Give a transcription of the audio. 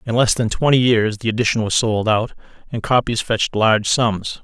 In less than 20 years, the edition was sold out, and copies fetched large sums.